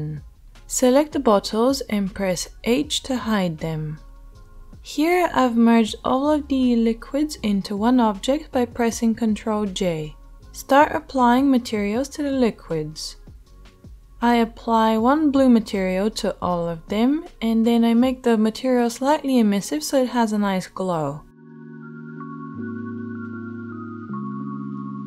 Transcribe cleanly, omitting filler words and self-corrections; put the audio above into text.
Select the bottles and press H to hide them. Here I've merged all of the liquids into one object by pressing Ctrl J. Start applying materials to the liquids. I apply one blue material to all of them, and then I make the material slightly emissive so it has a nice glow.